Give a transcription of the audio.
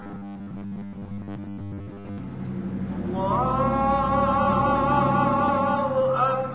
(no speech)